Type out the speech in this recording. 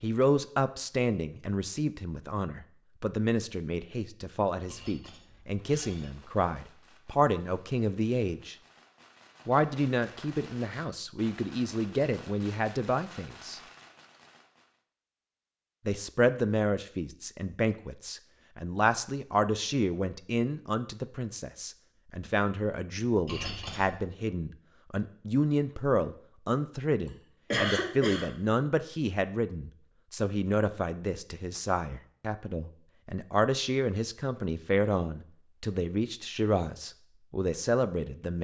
He rose up standing, and received him with honor. But the minister made haste to fall at his feet, and kissing them, cried, "Pardon, O King of the age! Why did you not keep it in the house where you could easily get it when you had to buy things?" They spread the marriage feasts and banquets, and lastly Ardashir went in unto the princess, and found her a jewel which had been hidden, an union pearl unthridden, and a filly that none but he had ridden. So he notified this to his sire, capital, and Ardashir and his company fared on till they reached Shiraz, where they celebrated the